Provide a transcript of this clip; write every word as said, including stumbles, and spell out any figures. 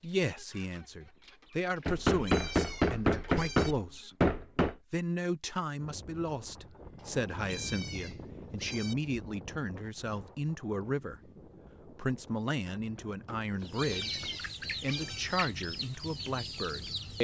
"Yes," he answered, "they are pursuing us, and are quite close." "Then no time must be lost," said Hyacinthia, and she immediately turned herself into a river, Prince Milan into an iron bridge, and the charger into a blackbird.